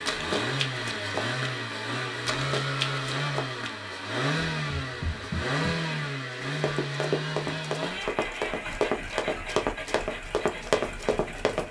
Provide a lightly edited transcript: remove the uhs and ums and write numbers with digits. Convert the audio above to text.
(no speech)